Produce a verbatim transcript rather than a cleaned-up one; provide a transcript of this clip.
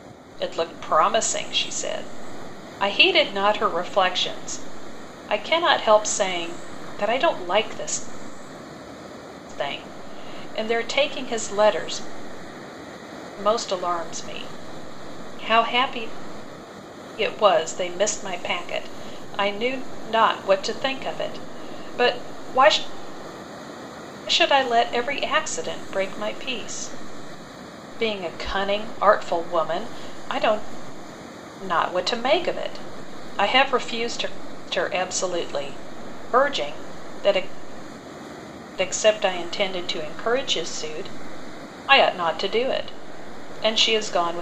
It looked promising, she said. I heeded not her reflections. I cannot help saying that I don't like this thing, and their taking his letters most alarms me. How happy it was they missed my packet. I knew not what to think of it. But why sh should I let every accident break my peace? Being a cunning, artful woman, I don't not what to make of it. I have refused her absolutely, urging that except I intended to encourage his suit, I ought not to do it. And she is gone